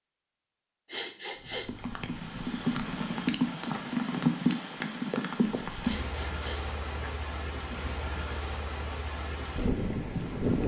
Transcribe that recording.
(no speech)